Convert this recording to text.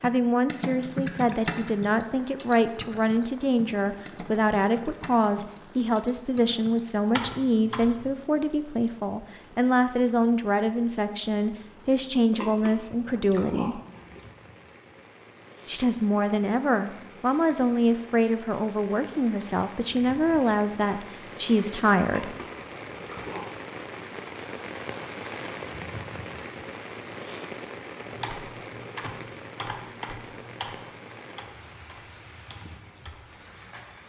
Having once seriously said that he did not think it right to run into danger without adequate cause, he held his position with so much ease that he could afford to be playful and laugh at his own dread of infection, his changeableness, and credulity. She does more than ever. Mama is only afraid of her overworking herself, but she never allows that she is tired.